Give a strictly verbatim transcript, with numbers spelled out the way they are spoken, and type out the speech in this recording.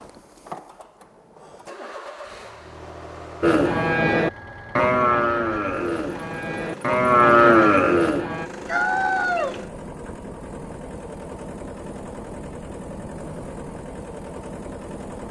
(no speech)